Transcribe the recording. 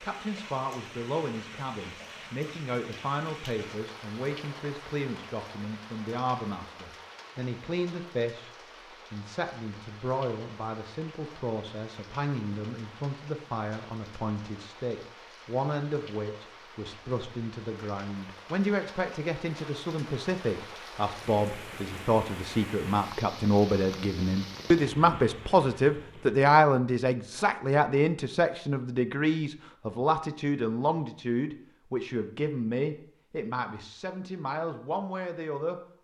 Captain Spark was below in his cabin, making out the final papers and waiting for his clearance document from the harbour master. Then he cleaned the fish and set them to broil by the simple process of hanging them in front of the fire on a pointed stick, one end of which was thrust into the ground. "When do you expect to get into the Southern Pacific?" asked Bob, as he thought of the secret map Captain Obed had given him. "This map is positive that the island is exactly at the intersection of the degrees of latitude and longitude which you have given me. It might be 70 miles one way or the other,